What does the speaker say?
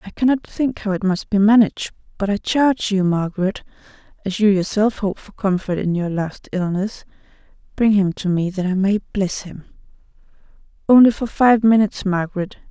I cannot think how it must be managed, but I charge you, Margaret, as you yourself hope for comfort in your last illness, bring him to me that I may bless him. Only for 5 minutes, Margaret,